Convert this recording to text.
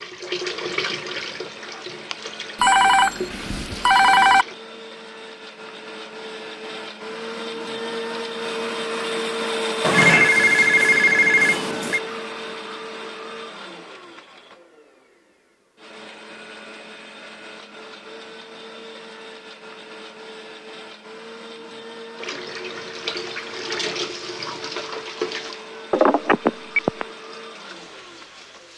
(no speech)